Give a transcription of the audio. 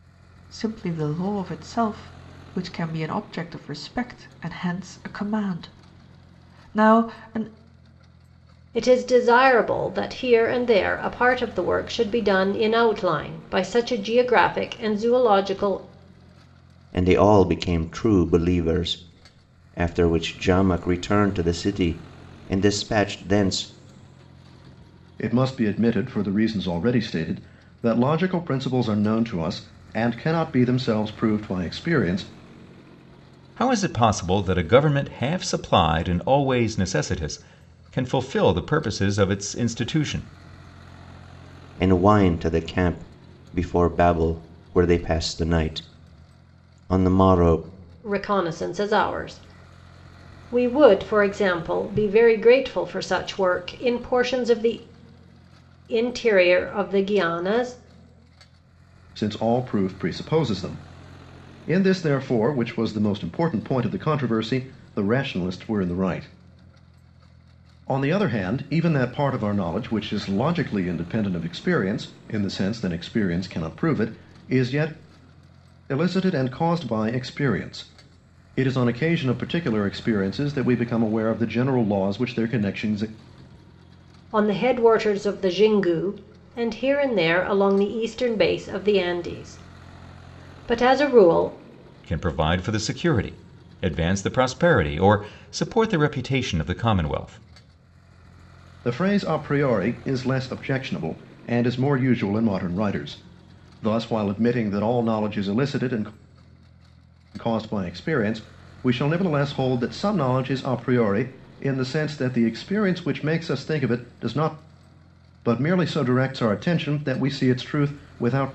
simply the law of itself, which can be an object of respect and hence a command. Now, it is desirable that here and there a part of the work should be done in outline by such a geographic and zoological. And they all became true believers, after which Jamak returned to the city and dispatched thence. It must be admitted, for the reasons already stated, that logical principles are known to us and cannot be themselves proved by experience. How is it possible that a government half supplied and always necessitous can fulfill the purposes of its institution? And wind to the camp before Babel, where they passed the night. On the morrow, reconnaissance as ours. We would, for example, be very grateful for such work in portions of the interior of the Guianas, since all proof presupposes them. In this, therefore, which was the most important point of the controversy, the rationalists were in the right. On the other hand, even that part of our knowledge which is logically independent of experience, in the sense that experience cannot prove it, is yet elicited and caused by experience. It is on occasion of particular experiences that we become aware of the general laws which their connections on the headwaters of the Xingu, and here and there along the eastern base of the Andes. But as a rule, can provide for the security, advance the prosperity, or support the reputation of the Commonwealth. The phrase a priori is less objectionable and is more usual in modern writers. Thus, while admitting that all knowledge is elicited and caused by experience, we shall nevertheless hold that some knowledge is a priori in the sense that the experience which makes us think of it does not, but merely so directs our attention that we see its truth without